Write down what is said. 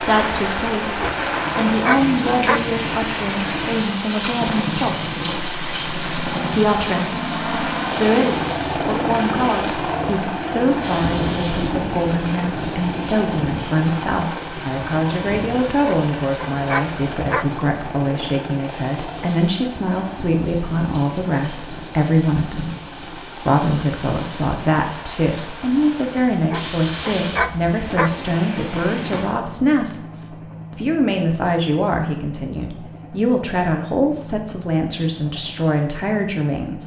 That took place, and the only audacious utterance came from the god himself. The utterance, "There is but one God." He was so sorry for the princess holding him, and so glad for himself. "I have caused a great deal of trouble in the course of my life," he said, regretfully shaking his head. And then she smiled sweetly upon all the rest, every one of them. Robin Goodfellow saw that too, and he is a very nice boy too. Never throws stones at birds or robs nests. "If you remain the size you are," he continued, "you will tread on whole sets of lancers and destroy entire germains.